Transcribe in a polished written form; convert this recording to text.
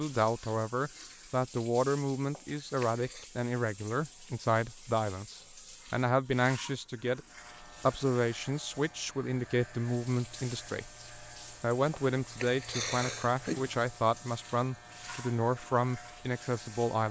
doubt, however, that the water movement is erratic and irregular inside the islands, and I have been anxious to get observations which will indicate the movement in the strait. I went with him today to find a craft which I thought must run to the north from Inaccessible Island.